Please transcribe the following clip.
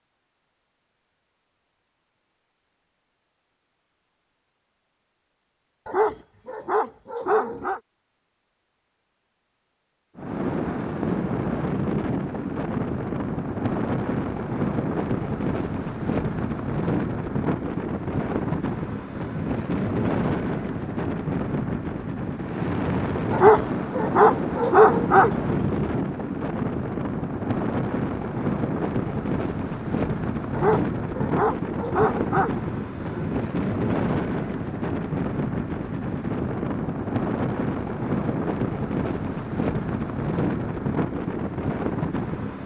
(no speech)